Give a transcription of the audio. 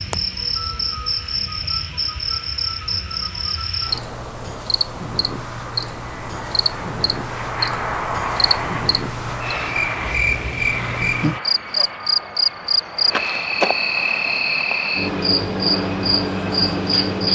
(no speech)